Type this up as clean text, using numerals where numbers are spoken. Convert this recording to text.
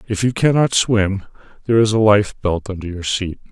If you cannot swim, there is a life belt under your seat.